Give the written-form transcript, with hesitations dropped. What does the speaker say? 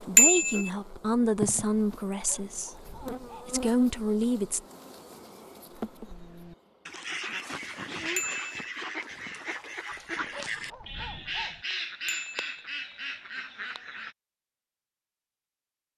Waking up under the sun caresses. It's going to relieve its...